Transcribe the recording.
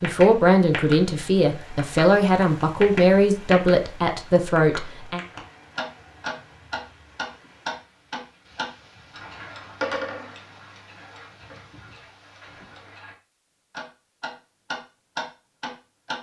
Before Brandon could interfere, the fellow had unbuckled Mary's doublet at the throat and